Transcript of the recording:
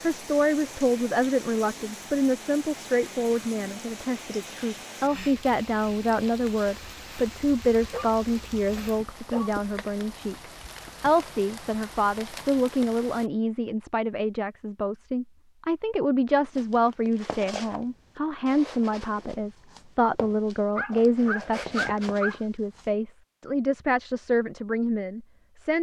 Her story was told with evident reluctance, but in a simple, straightforward manner that attested its truth. Elsie sat down without another word, but 2 bitter, scalding tears rolled quickly down her burning cheeks. "Elsie," said her father, still looking a little uneasy in spite of Ajax's boasting, "I think it would be just as well for you to stay at home." "How handsome my papa is," thought the little girl, gazing with affectionate admiration into his face. He dispatched a servant to bring him in.